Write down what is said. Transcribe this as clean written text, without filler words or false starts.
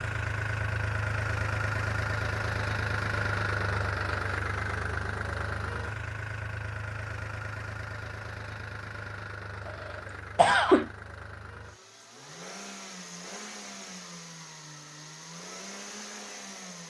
(no speech)